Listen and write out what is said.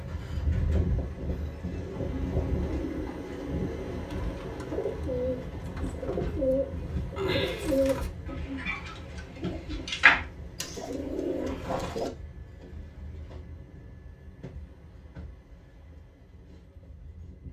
(no speech)